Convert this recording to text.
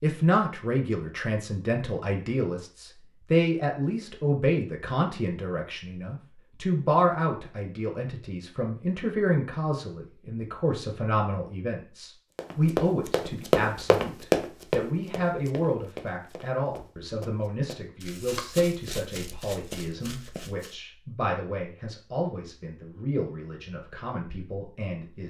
If not regular transcendental idealists, they at least obey the Kantian direction enough to bar out ideal entities from interfering causally in the course of phenomenal events. We owe it to the absolute that we have a world of fact at all. Of the monistic view will say to such a polytheism, which, by the way, has always been the real religion of common people and is